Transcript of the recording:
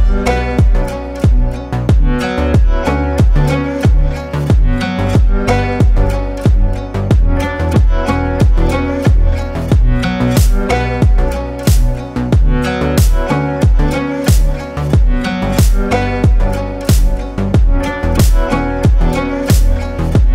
(no speech)